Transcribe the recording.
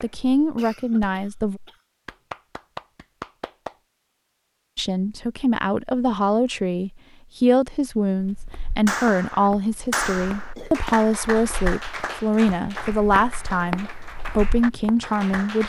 The king recognized the voice, took him out of the hollow tree, healed his wounds, and heard all his history. The palace were asleep, Florina, for the last time, hoping King Charming would